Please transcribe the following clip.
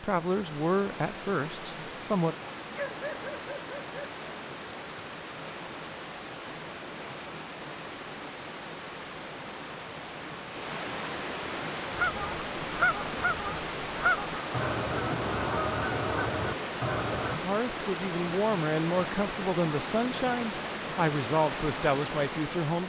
Travelers were, at first, somewhat was even warmer and more comfortable than the sunshine. I resolved to establish my future home